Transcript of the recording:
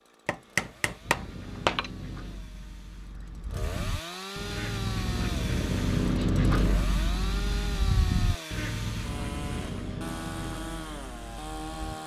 (no speech)